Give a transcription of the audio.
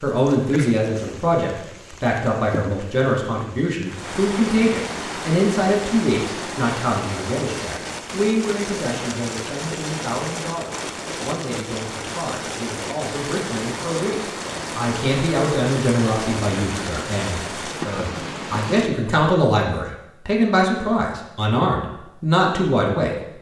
Her own enthusiasm for the project, backed up by her most generous contributions, proved contagious, and inside of 2 weeks, not counting the village tax, we were in possession of over $17,000. One lady goes to the car to see all her bricklaying for a week. I can't be outdone in generosity by you, sir, and I guess you can count on the library, taken by surprise, unarmed, not too wide awake.